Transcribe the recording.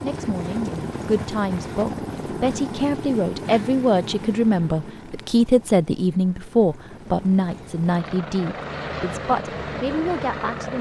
Next morning, in Good Times book, Betty carefully wrote every word she could remember that Keith had said the evening before about knights and knightly deeds. But maybe we'll get back to the